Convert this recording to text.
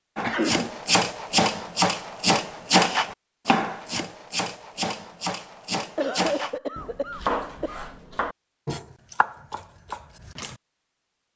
(no speech)